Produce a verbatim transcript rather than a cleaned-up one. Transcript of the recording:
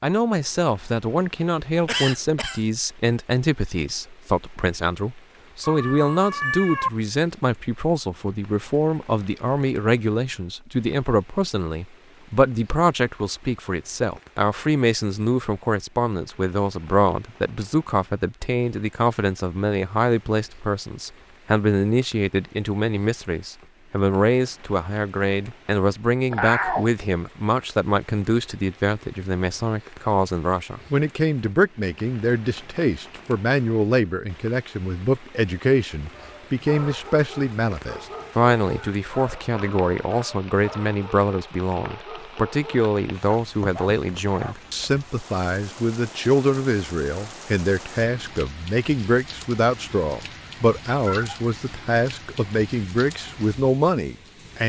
I know myself that one cannot help one's sympathies and antipathies, thought Prince Andrew, so it will not do to resent my proposal for the reform of the army regulations to the Emperor personally, but the project will speak for itself. Our Freemasons knew from correspondence with those abroad that Bezúkhov had obtained the confidence of many highly placed persons, had been initiated into many mysteries, had been raised to a higher grade, and was bringing back with him much that might conduce to the advantage of the Masonic cause in Russia. When it came to brickmaking, their distaste for manual labor in connection with book education became especially manifest. Finally, to the fourth category also a great many brothers belonged, particularly those who had lately joined. Sympathized with the children of Israel in their task of making bricks without straw. But ours was the task of making bricks with no money.